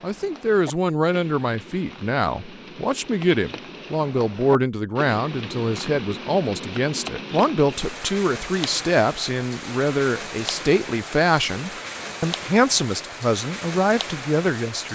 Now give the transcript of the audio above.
I think there is one right under my feet now. Watch me get him." Longbill bored into the ground until his head was almost against it. Longbill took 2 or 3 steps in rather a stately fashion. The handsomest cousin arrived together yesterday.